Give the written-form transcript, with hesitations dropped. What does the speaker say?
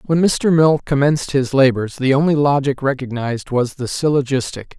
When Mr. Mill commenced his labors, the only logic recognized was the syllogistic.